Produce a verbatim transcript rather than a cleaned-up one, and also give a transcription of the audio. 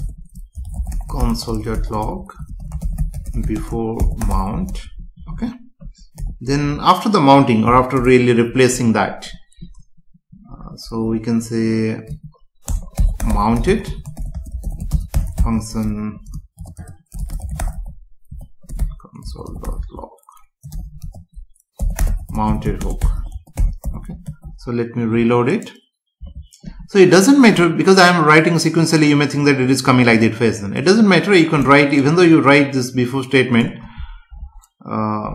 console.log before mount. Okay, then after the mounting or after really replacing that, uh, so we can say mounted function console.log mounted hook. Okay, so let me reload it. So it doesn't matter, because I am writing sequentially, you may think that it is coming like that fashion. It doesn't matter, you can write, even though you write this before statement, uh,